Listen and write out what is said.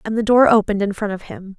and the door opened in front of him.